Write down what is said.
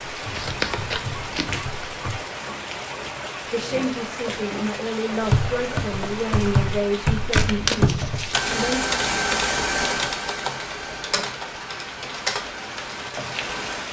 The shameful secret of my early love broke on the yearning of those who fed me too. And then